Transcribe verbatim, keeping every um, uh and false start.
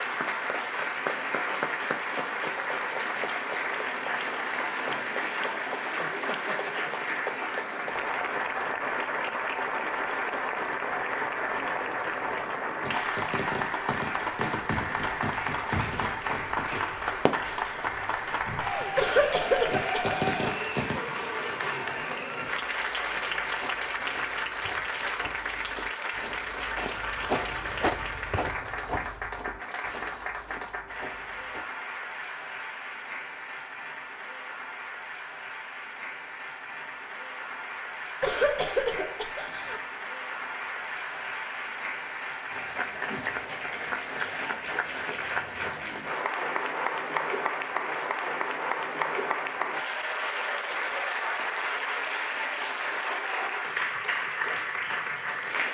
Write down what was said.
(no speech)